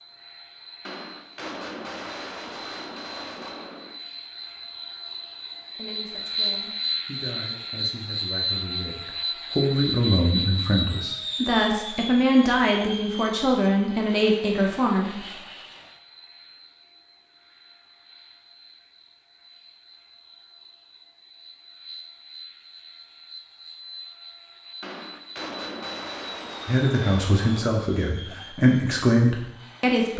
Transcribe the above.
And then you start to play. He died as he had latterly lived, wholly alone and friendless. Thus, if a man died leaving 4 children and an 8-acre farm, the head of the house was himself again, and exclaimed, "It is